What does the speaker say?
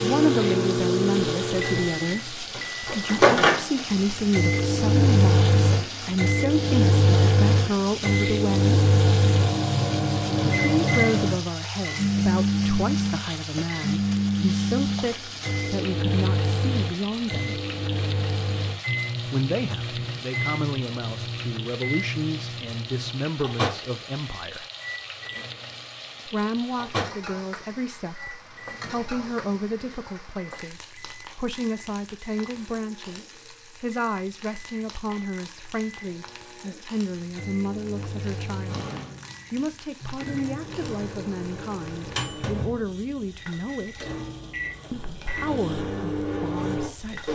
One of the ladies I remember said to the other, "Did you ever see anything look so wise and so innocent as that girl over the way?" The trees rose above our heads about twice the height of a man, and so thick that we could not see beyond them. When they happen, they commonly amount to revolutions and dismemberments of empire. Ram watched the girls every step, helping her over the difficult places, pushing aside the tangled branches, his eyes resting upon her as frankly, as tenderly as a mother looks at her child. You must take part in the active life of mankind in order really to know it. The power of far sight.